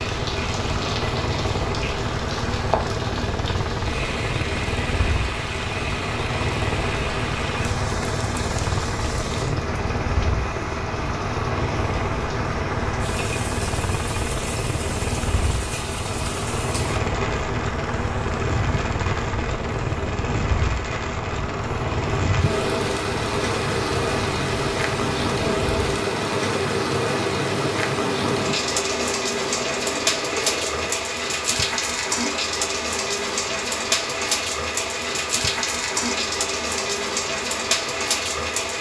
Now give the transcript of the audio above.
(no speech)